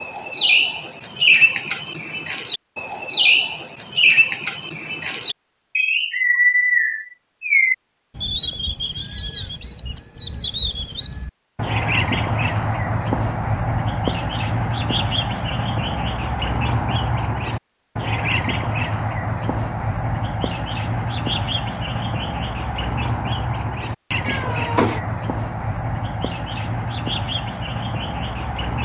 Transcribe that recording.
(no speech)